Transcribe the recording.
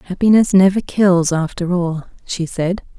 "Happiness never kills after all," she said.